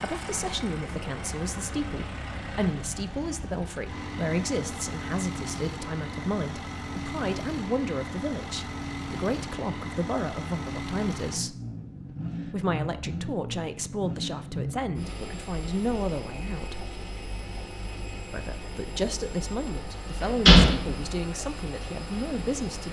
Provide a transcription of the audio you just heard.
Above the session room of the council is the steeple, and in the steeple is the belfry, where exists, and has existed time out of mind, the pride and wonder of the village, the great clock of the borough of Vondervotteimiters. With my electric torch I explored the shaft to its end, but could find no other way out. But just at this moment, the fellow in the steeple was doing something that he had no business to do.